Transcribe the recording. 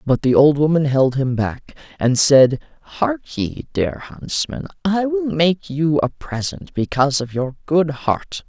But the old woman held him back, and said, "Hark ye, dear huntsman, I will make you a present because of your good heart."